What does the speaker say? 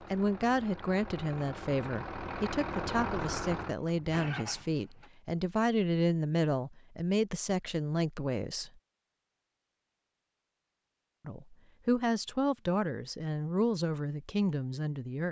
And when God had granted him that favor, he took the top of the stick that lay down at his feet, and divided it in the middle, and made the section lengthways. Who has 12 daughters, and rules over the kingdoms under the earth.